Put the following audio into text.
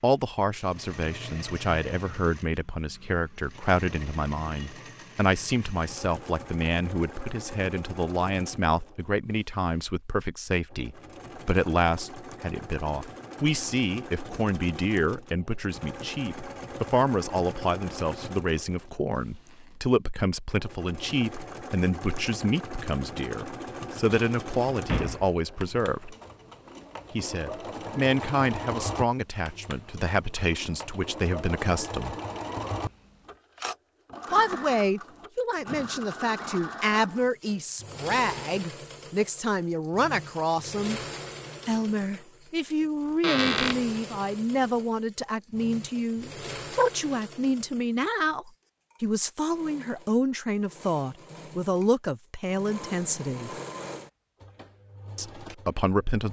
All the harsh observations which I had ever heard made upon his character crowded into my mind, and I seemed to myself like the man who had put his head into the lion's mouth a great many times with perfect safety, but at last had it bit off. We see, if corn be dear and butcher's meat cheap, the farmers all apply themselves to the raising of corn, till it becomes plentiful and cheap, and then butcher's meat becomes dear, so that an equality is always preserved. He said, mankind have a strong attachment to the habitations to which they have been accustomed. By the way, you might mention the fact to Abner E. Spragg next time you run across him. Elmer, if you really believe I never wanted to act mean to you, don't you act mean to me now. He was following her own train of thought with a look of pale intensity. Upon repentance